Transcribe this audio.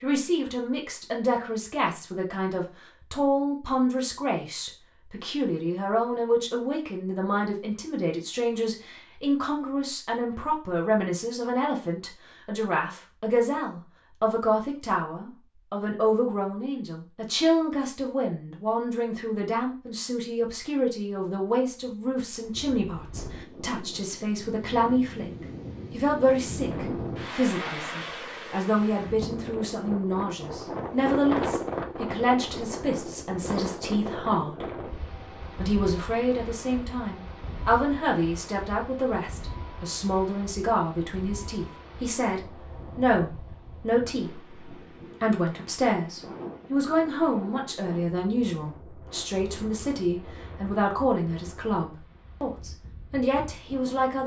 He received her mixed and decorous guests with a kind of tall ponderous grace, peculiarly her own, and which awakened in the mind of intimidated strangers incongruous and improper reminiscences of an elephant, a giraffe, a gazelle, of a Gothic tower, of an overgrown angel. A chill gust of wind, wandering through the damp and sooty obscurity of the waste of roofs and chimney pots, touched his face with a clammy flick. He felt very sick, physically sick, as though he had bitten through something nauseous. Nevertheless, he clenched his fists and set his teeth hard. And he was afraid at the same time. Alvan Hervey stepped out with the rest, a smouldering cigar between his teeth. He said, No tea, and went upstairs. He was going home much earlier than usual, straight from the city, and without calling at his club. And yet he was like other